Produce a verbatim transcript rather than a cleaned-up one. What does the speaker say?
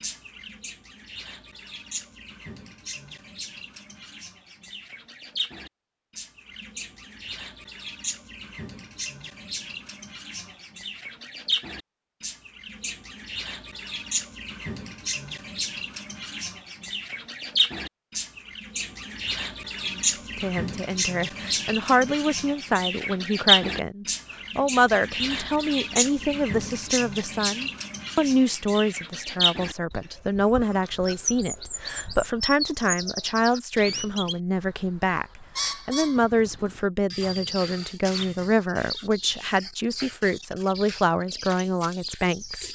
to him to enter, and hardly was he inside when he cried again, "Oh, mother, can you tell me anything of the Sister of the Sun?" Everyone knew stories of this terrible serpent, though no one had actually seen it. But from time to time a child strayed from home and never came back, and then mothers would forbid the other children to go near the river, which had juicy fruits and lovely flowers growing along its banks.